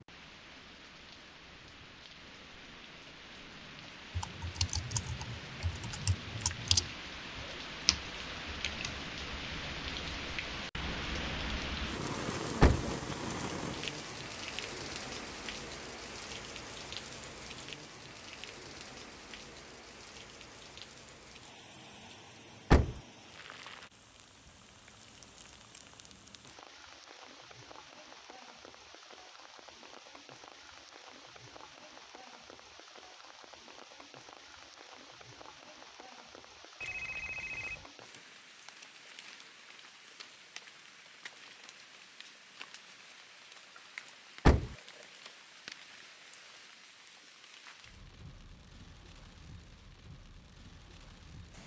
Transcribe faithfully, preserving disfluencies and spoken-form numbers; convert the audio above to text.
(no speech)